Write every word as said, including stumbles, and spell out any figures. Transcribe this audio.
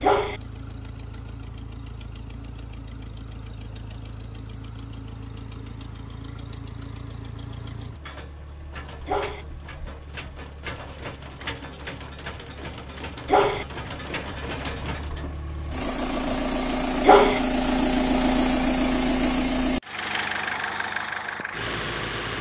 (no speech)